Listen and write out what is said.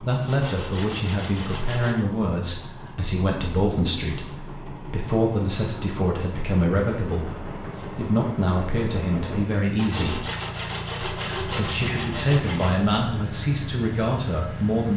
That letter for which he had been preparing the words as he went to Bolton Street, before the necessity for it had become irrevocable, did not now appear to him to be very easy. That she should be taken by a man who had ceased to regard her more than